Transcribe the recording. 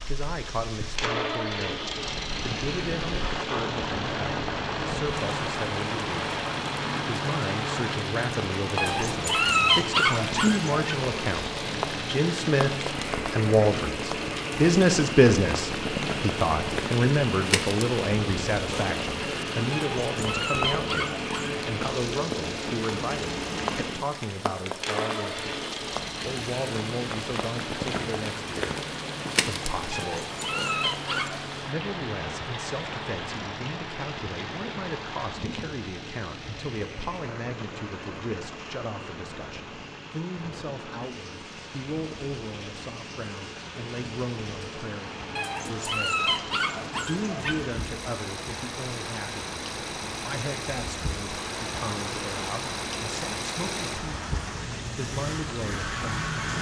His eye caught an explanatory note. The dividend on the preferred had been paid. The surplus was heavily moved. His mind, searching rapidly over their business, fixed upon two marginal accounts, Jim Smith and Waldron's. Business is business, he thought, and remembered with a little angry satisfaction Anita Waldron's coming out here, and how those Runkles, who were invited, kept talking about her all over. Old Waldron won't be so darn particular next year. Impossible. Nevertheless, in self-defense, he began to calculate what it might have cost to carry the account until the appalling magnitude of the risk shut off the discussion. Flinging himself outward, he rolled over on the soft ground and lay groaning on the prairie. His head. Doing good unto others would be only happy. I had that spirit, he commented aloud, and sat smoking peacefully, his mind aglow with